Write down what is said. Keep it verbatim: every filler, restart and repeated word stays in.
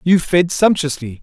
You fed sumptuously.